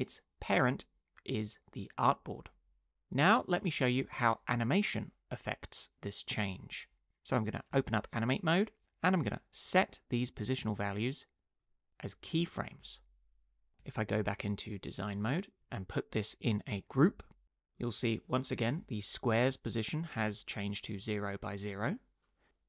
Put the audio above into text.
its parent is the artboard. Now let me show you how animation affects this change. So I'm going to open up animate mode, and I'm going to set these positional values as keyframes. If I go back into design mode and put this in a group, you'll see once again the square's position has changed to 0 by 0.